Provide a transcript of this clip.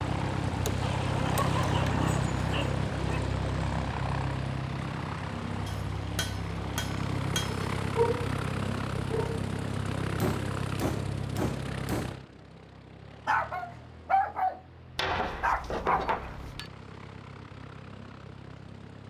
(no speech)